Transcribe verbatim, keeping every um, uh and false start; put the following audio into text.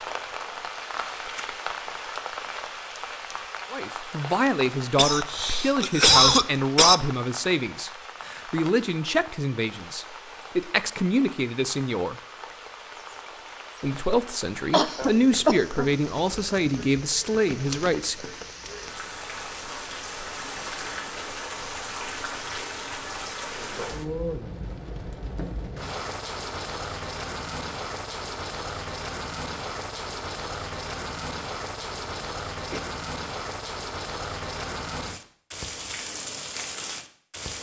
wife violate his daughter, pillage his house, and rob him of his savings. Religion checked his invasions. It excommunicated a seigneur. In the twelfth century, a new spirit pervading all society gave the slave his rights.